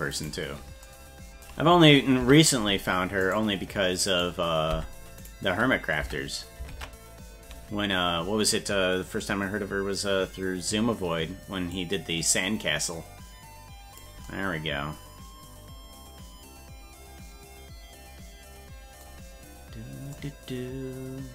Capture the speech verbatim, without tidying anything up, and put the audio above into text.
person too. I've only recently found her only because of uh, the Hermit Crafters. When, uh, what was it, uh, the first time I heard of her was uh, through Zoomovoid, when he did the Sandcastle. There we go. Do, do, do.